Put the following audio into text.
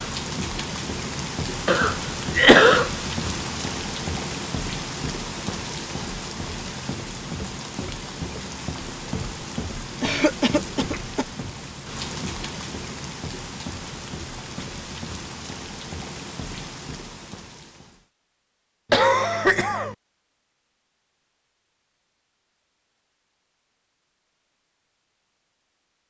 (no speech)